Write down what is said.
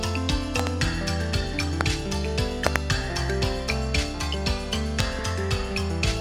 (no speech)